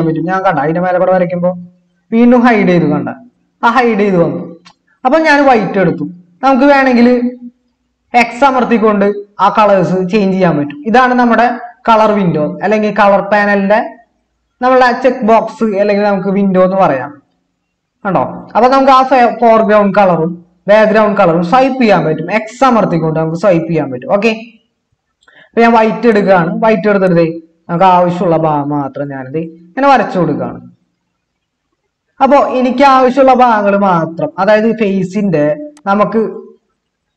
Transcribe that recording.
പറ്റും. ഞാൻ കണ്ട അതിന്റെ മേലെ കൂടെ വരയ്ക്കുമ്പോൾ വീണ്ടും ഹൈഡ് ചെയ്ത് കണ്ട ആ ഹൈഡ് ചെയ്ത് വന്നു. അപ്പൊ ഞാൻ വൈറ്റ് എടുത്തു. നമുക്ക് വേണമെങ്കിൽ എക്സ് അമർത്തിക്കൊണ്ട് ആ കളേഴ്സ് ചേഞ്ച് ചെയ്യാൻ പറ്റും. ഇതാണ് നമ്മുടെ കളർ വിൻഡോ അല്ലെങ്കിൽ കളർ പാനലിന്റെ നമ്മളെ ചെക്ക് ബോക്സ് അല്ലെങ്കിൽ നമുക്ക് വിൻഡോ എന്ന് പറയാം. കണ്ടോ? അപ്പൊ നമുക്ക് ആ ഫോർഗ്രൗണ്ട് കളറും ബാക്ക്ഗ്രൗണ്ട് കളറും സ്വൈപ്പ് ചെയ്യാൻ പറ്റും. എക്സ് അമർത്തിക്കൊണ്ട് നമുക്ക് സ്വൈപ്പ് ചെയ്യാൻ പറ്റും. ഓക്കെ, അപ്പൊ ഞാൻ വൈറ്റ് എടുക്കുകയാണ്. വൈറ്റ് എടുത്തിട്ട് നമുക്ക് ആവശ്യമുള്ള ഭാഗം മാത്രം ഞാനിത് ഇങ്ങനെ വരച്ചു കൊടുക്കുകയാണ്. അപ്പോ എനിക്ക് ആവശ്യമുള്ള ഭാഗങ്ങൾ മാത്രം, അതായത് ഫേസിന്റെ നമുക്ക്